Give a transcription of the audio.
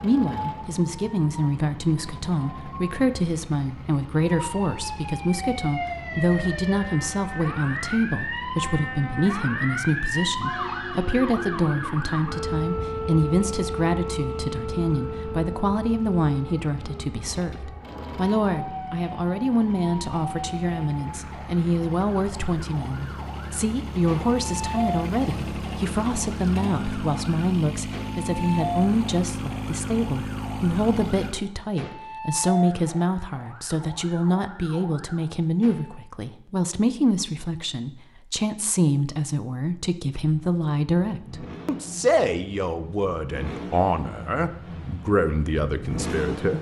Meanwhile, his misgivings in regard to Mousqueton recurred to his mind, and with greater force, because Mousqueton, though he did not himself wait on the table, which would have been beneath him in his new position, appeared at the door from time to time, and evinced his gratitude to D'Artagnan by the quality of the wine he directed to be served. "My lord, I have already one man to offer to your eminence, and he is well worth 20 more. See, your horse is tired already. He froths at the mouth, whilst mine looks as if he had only just left the stable. You hold the bit too tight, and so make his mouth hard, so that you will not be able to make him maneuver quickly." Whilst making this reflection, chance seemed, as it were, to give him the lie direct. "Say your word and honor," groaned the other conspirator.